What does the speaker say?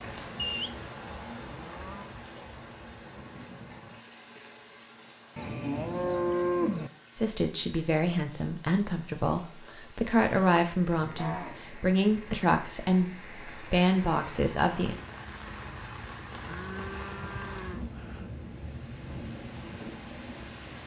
Fitted should be very handsome and comfortable. The cart arrived from Brompton, bringing the trucks and bandboxes of the